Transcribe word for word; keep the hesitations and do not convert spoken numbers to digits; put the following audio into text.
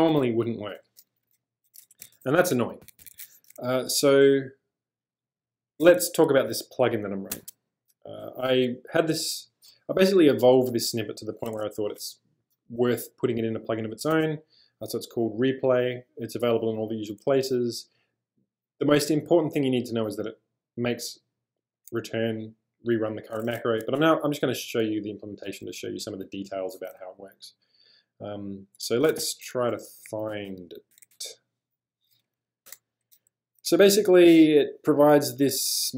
normally wouldn't work. And that's annoying. Uh, so let's talk about this plugin that I'm running. Uh, I had this, I basically evolved this snippet to the point where I thought it's worth putting it in a plugin of its own. Uh, so it's called Replay. It's available in all the usual places. The most important thing you need to know is that it makes return rerun the current macro, but I'm now I'm just going to show you the implementation to show you some of the details about how it works. Um, so let's try to find it. So basically it provides this